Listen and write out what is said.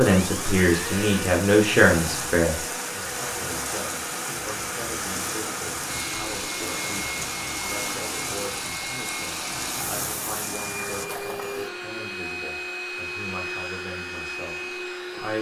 evidence appears to me to have no share in this affair. I